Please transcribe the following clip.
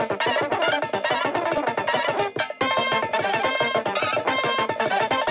(no speech)